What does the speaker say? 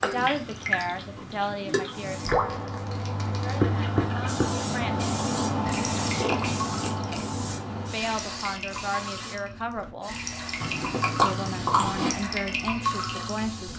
I doubted the care, the fidelity of my dearest friend. Failed upon to regard me as irrecoverable. Till the next morning, and very anxious, the glances